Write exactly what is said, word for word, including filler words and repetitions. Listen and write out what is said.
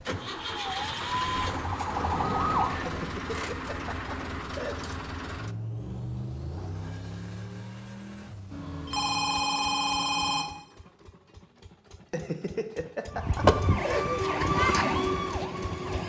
(no speech)